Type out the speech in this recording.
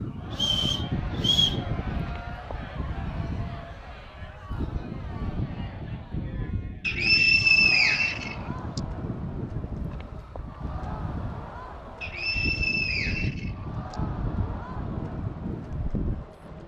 (no speech)